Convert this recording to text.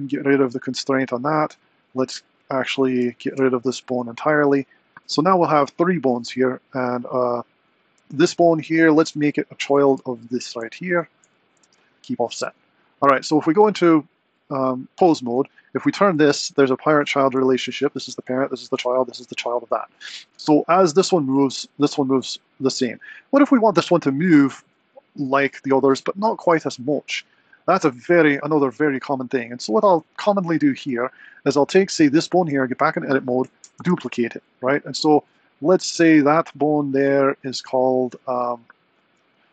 get rid of the constraint on that. Let's actually get rid of this bone entirely. So now we'll have 3 bones here, and this bone here, let's make it a child of this right here. Keep offset. All right, so if we go into pose mode, if we turn this, there's a parent-child relationship. This is the parent, this is the child, this is the child of that. So as this one moves the same. What if we want this one to move like the others, but not quite as much? That's another very common thing. And so what I'll commonly do here is I'll take, say, this bone here, get back in edit mode, duplicate it, right? And so let's say that bone there is called,